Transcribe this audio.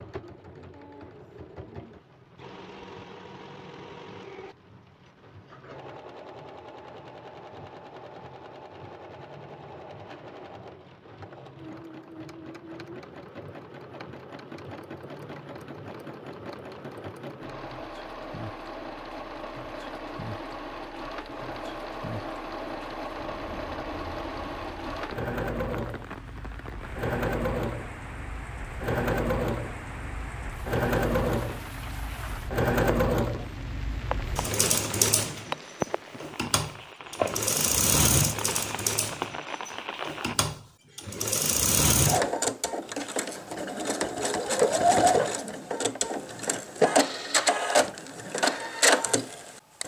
(no speech)